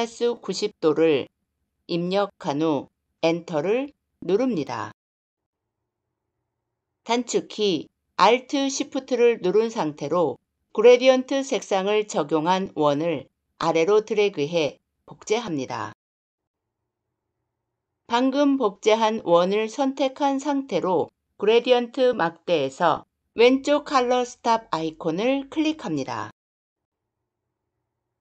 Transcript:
수 90도를 입력한 후 엔터를 누릅니다. 단축키 Alt+Shift를 누른 상태로 그레디언트 색상을 적용한 원을 아래로 드래그해 복제합니다. 방금 복제한 원을 선택한 상태로 그레디언트 막대에서 왼쪽 컬러 스탑 아이콘을 클릭합니다.